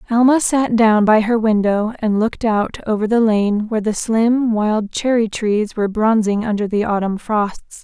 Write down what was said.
Alma sat down by her window and looked out over the lane where the slim, wild cherry trees were bronzing under the autumn frosts.